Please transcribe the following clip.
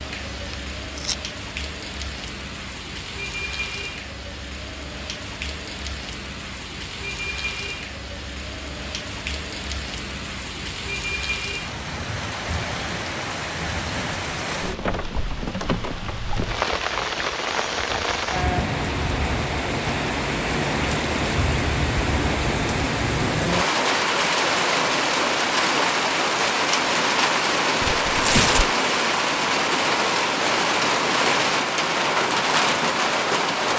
(no speech)